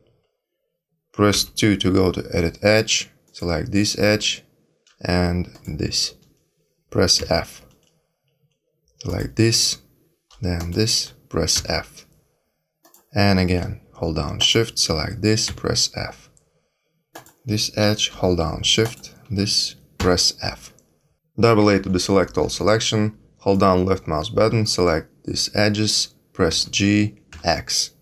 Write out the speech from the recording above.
Press 2 to go to edit edge, select this edge and this. Press F. Select this, then this, press F. And again, hold down Shift, select this, press F. This edge, hold down Shift, this, press F. Double A to deselect all selection, hold down left mouse button, select these edges, press G, X.